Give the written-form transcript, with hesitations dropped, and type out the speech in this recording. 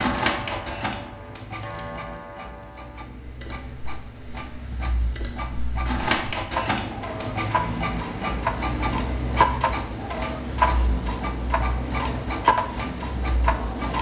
(no speech)